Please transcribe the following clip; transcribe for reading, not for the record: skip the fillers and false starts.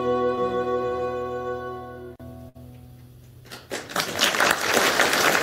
(no speech)